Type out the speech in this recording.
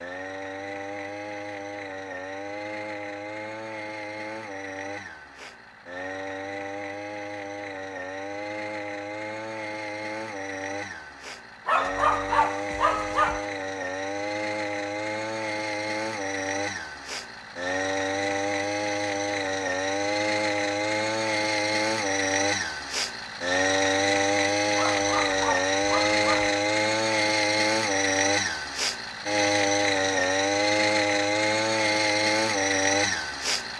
(no speech)